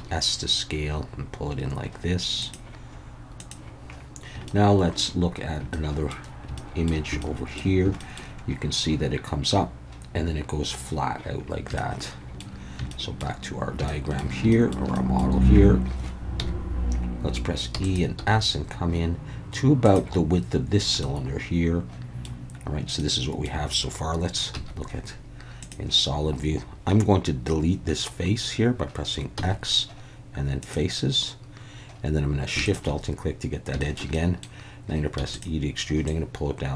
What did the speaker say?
S to scale and pull it in like this. Now let's look at another image over here. You can see that it comes up and then it goes flat out like that. So back to our diagram here, or our model here. Let's press E and S and come in to about the width of this cylinder here. All right, so this is what we have so far. Let's look at in solid view. I'm going to delete this face here by pressing X and then faces. And then I'm going to Shift Alt and click to get that edge again. And I'm going to press E to extrude. I'm going to pull it down